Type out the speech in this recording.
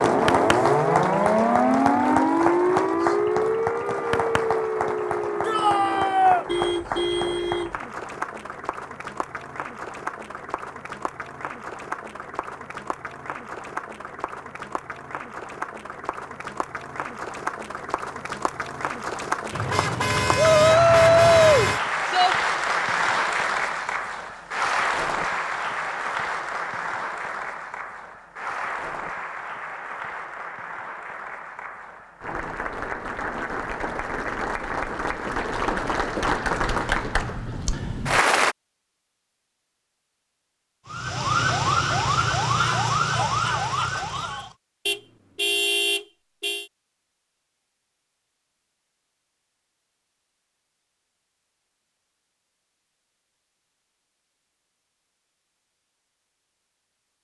(no speech)